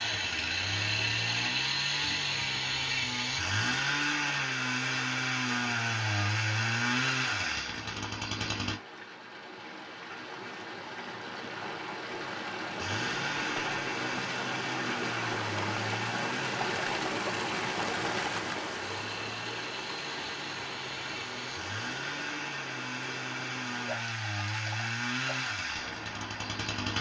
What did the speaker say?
(no speech)